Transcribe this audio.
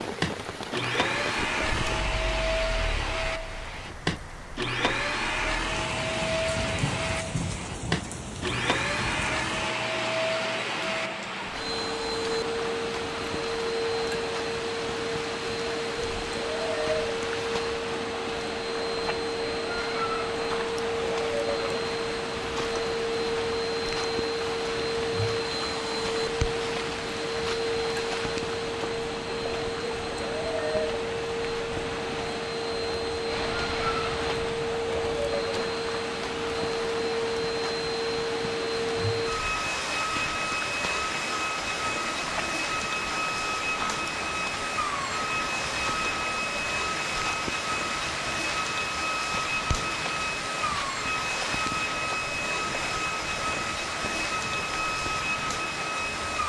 (no speech)